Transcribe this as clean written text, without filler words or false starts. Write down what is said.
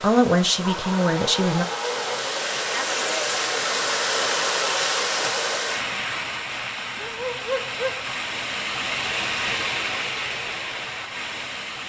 All at once she became aware that she was not